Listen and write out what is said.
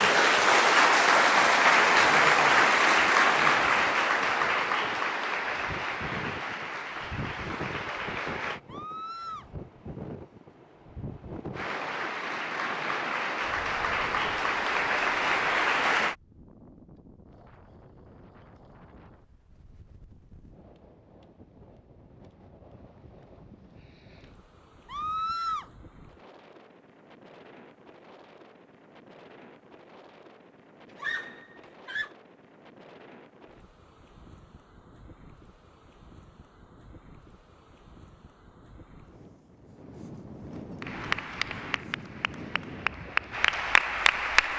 (no speech)